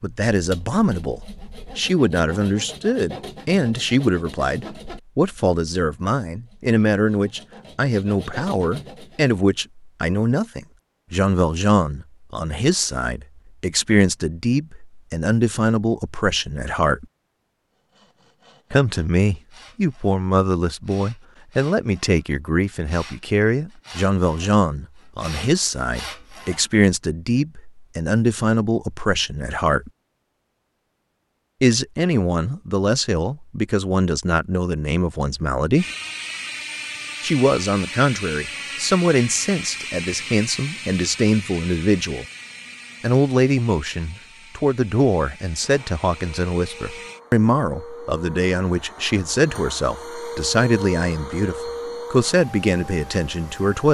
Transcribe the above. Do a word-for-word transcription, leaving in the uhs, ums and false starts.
But that is abominable. She would not have understood, and she would have replied, what fault is there of mine in a matter in which I have no power and of which I know nothing? Jean Valjean, on his side, experienced a deep and undefinable oppression at heart. Come to me, you poor motherless boy, and let me take your grief and help you carry it. Jean Valjean, on his side, experienced a deep and undefinable oppression at heart. Is anyone the less ill because one does not know the name of one's malady? She was, on the contrary, somewhat incensed at this handsome and disdainful individual. An old lady motioned toward the door and said to Hawkins in a whisper, "Tomorrow of the day on which she had said to herself, 'Decidedly I am beautiful,' Cosette began to pay attention to her toilet.